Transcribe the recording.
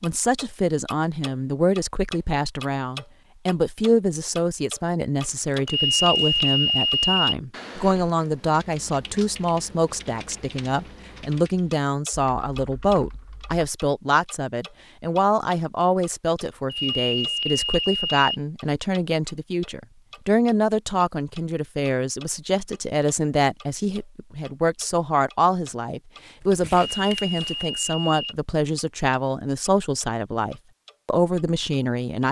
When such a fit is on him, the word is quickly passed around, and but few of his associates find it necessary to consult with him at the time. Going along the dock, I saw 2 small smokestacks sticking up, and looking down saw a little boat. I have spilt lots of it, and while I have always spilt it for a few days, it is quickly forgotten, and I turn again to the future. During another talk on kindred affairs, it was suggested to Edison that, as he had worked so hard all his life, it was about time for him to think somewhat of the pleasures of travel and the social side of life over the machinery, and